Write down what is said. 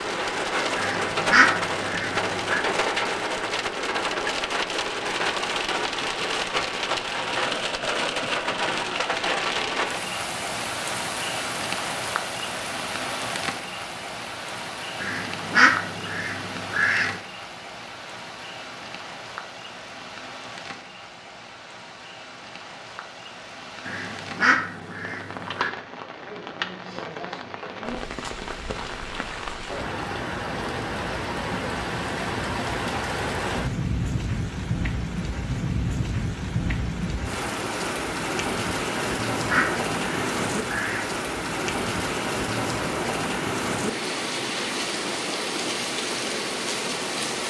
(no speech)